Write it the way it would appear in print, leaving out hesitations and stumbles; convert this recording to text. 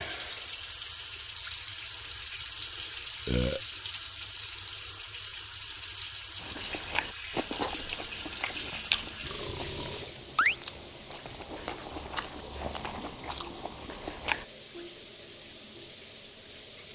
(no speech)